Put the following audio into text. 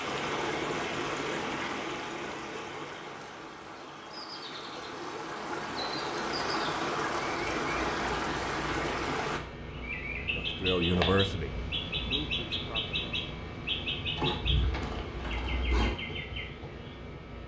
Drill University.